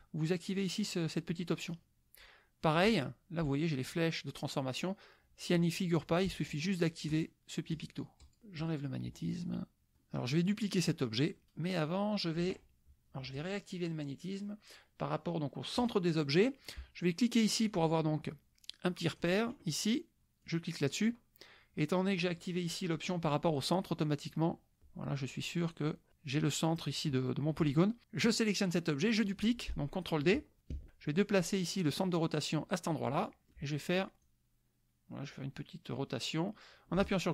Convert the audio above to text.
vous activez ici cette petite option. Pareil, là vous voyez j'ai les flèches de transformation, si elles n'y figurent pas, il suffit juste d'activer ce pied picto. J'enlève le magnétisme. Alors je vais dupliquer cet objet, mais avant je vais réactiver le magnétisme par rapport donc au centre des objets. Je vais cliquer ici pour avoir donc un petit repère, ici, je clique là-dessus. Étant donné que j'ai activé ici l'option par rapport au centre, automatiquement, voilà, je suis sûr que j'ai le centre ici de mon polygone. Je sélectionne cet objet, je duplique, donc CTRL D. Je vais déplacer ici le centre de rotation à cet endroit-là, et je vais faire une petite rotation en appuyant sur